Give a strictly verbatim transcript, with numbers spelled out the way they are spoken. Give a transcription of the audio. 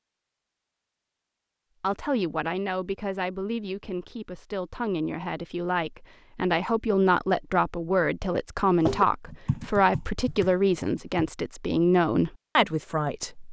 I'll tell you what I know because I believe you can keep a still tongue in your head if you like, and I hope you'll not let drop a word till it's common talk, for I've particular reasons against its being known. Mad with fright.